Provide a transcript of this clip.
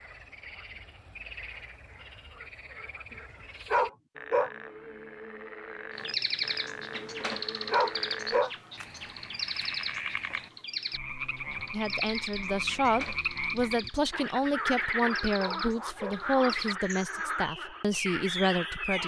Had entered the shop was that Plushkin only kept one pair of boots for the whole of his domestic staff. Is rather to protect